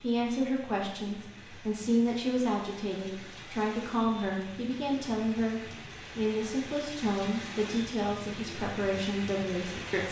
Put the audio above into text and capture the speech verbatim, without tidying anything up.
He answered her questions, and seeing that she was agitated, trying to calm her, he began telling her in the simplest tones the details of his preparations of their secret